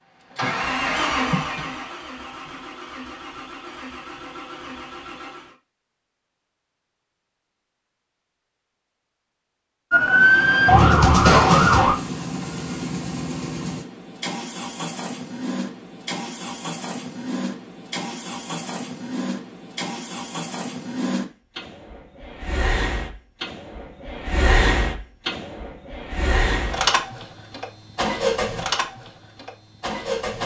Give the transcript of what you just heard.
(no speech)